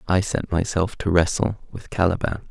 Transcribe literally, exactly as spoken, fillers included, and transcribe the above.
I set myself to wrestle with Caliban.